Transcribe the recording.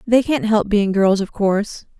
They can't help being girls, of course.